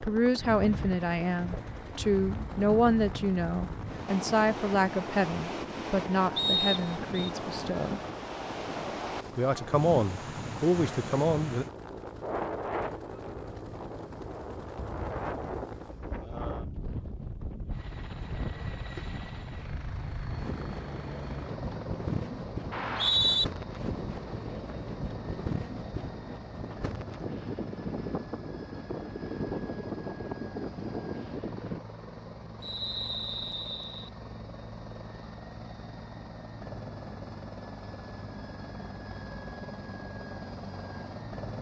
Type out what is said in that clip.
Peruse how infinite I am, to no one that you know, and sigh for lack of heaven, but not the heaven creeds bestow. We are to come on, always to come on.